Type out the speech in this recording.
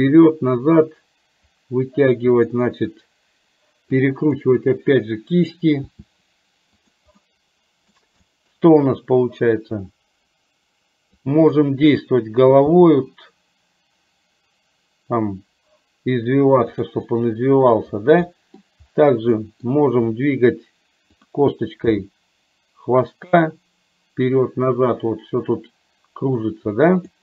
Вперед-назад вытягивать, значит, перекручивать опять же кисти. Что у нас получается? Можем действовать головой, там, извиваться, чтобы он извивался, да? Также можем двигать косточкой хвоста вперед-назад, вот все тут кружится, да?